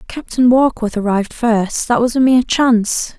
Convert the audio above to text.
Captain Warkworth arrived first. That was a mere chance.